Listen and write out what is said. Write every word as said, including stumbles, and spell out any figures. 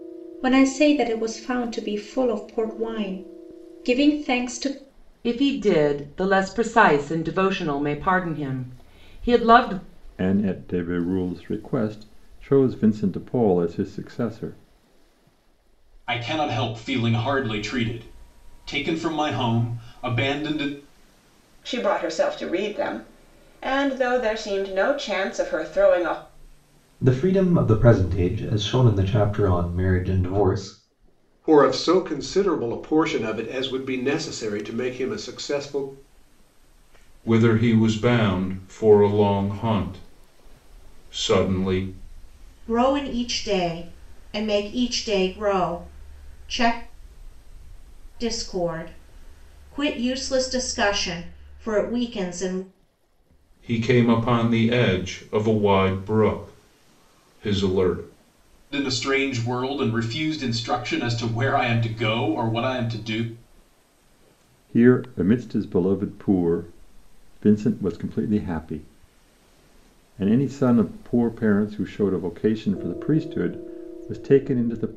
when I say that it was found to be full of port wine, giving thanks to... If he did, the less precise and devotional may pardon him. He had loved... and at de Bérulles's request, chose Vincent de Paul as his successor. I cannot help feeling hardly treated. Taken from my home, abandoned in... She brought herself to read them, and though there seemed no chance of her throwing off... The freedom of the present age, as shown in the chapter on marriage and divorce, or of so considerable a portion of it as would be necessary to make him a successful... Whither he was bound for a long hunt. Suddenly... Grow in each day, and make each day grow. Check discord. Quit useless discussion, for it weakens and... He came upon the edge of a wide brook. His alert. In a strange world and refused instruction as to where I am to go or what I am to do. Here, amidst his beloved poor, Vincent was completely happy. And any son of poor parents who showed a vocation for the priesthood was taken into the